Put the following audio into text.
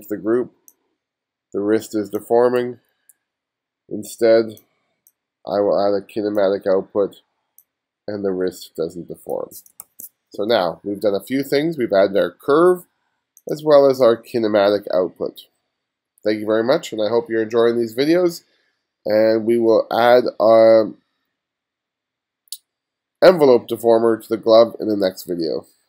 the group. The wrist is deforming. Instead, I will add a kinematic output, and the wrist doesn't deform. So now, we've done a few things. We've added our curve, as well as our kinematic output. Thank you very much, and I hope you're enjoying these videos. And we will add our envelope deformer to the glove in the next video.